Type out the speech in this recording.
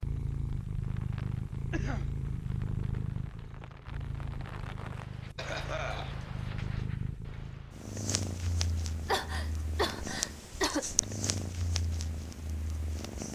(no speech)